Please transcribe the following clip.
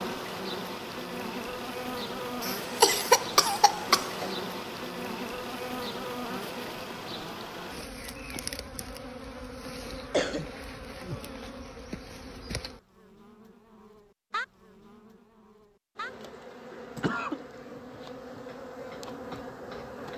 (no speech)